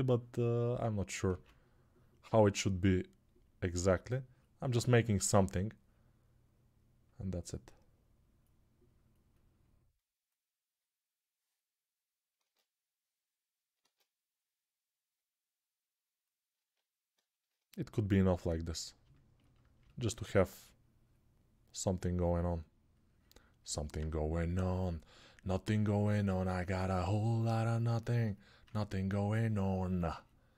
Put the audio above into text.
but I'm not sure how it should be exactly. I'm just making something, and that's it. It could be enough like this, just to have something going on. Something going on, nothing going on. I got a whole lot of nothing, nothing going on.